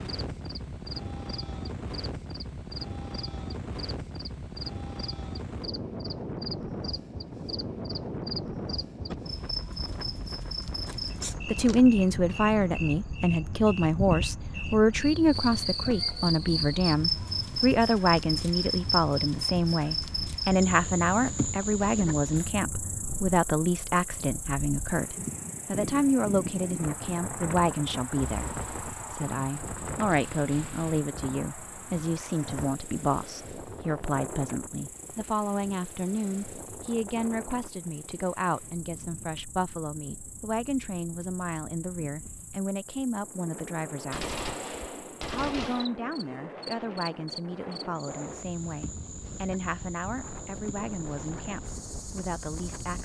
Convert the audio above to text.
The 2 Indians who had fired at me and had killed my horse were retreating across the creek on a beaver dam. 3 other wagons immediately followed in the same way, and in half an hour, every wagon was in camp, without the least accident having occurred. By the time you are located in your camp, the wagon shall be there, said I. All right, Cody, I'll leave it to you, as you seem to want to be boss, he replied pleasantly. The following afternoon, he again requested me to go out and get some fresh buffalo meat. The wagon train was a mile in the rear, and when it came up, one of the drivers asked, "How are we going down there?" The other wagons immediately followed in the same way, and in half an hour, every wagon was in camp, without the least accident.